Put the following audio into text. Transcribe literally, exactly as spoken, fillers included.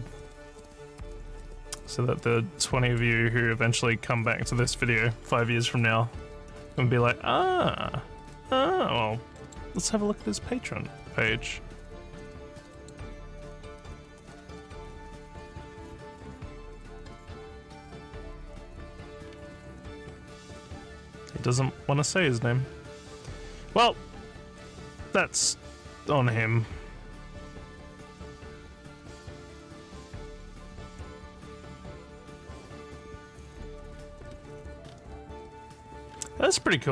So that the twenty of you who eventually come back to this video five years from now and be like, ah, ah, well, let's have a look at his Patreon page. He doesn't want to say his name. Well, that's on him. That's pretty cool.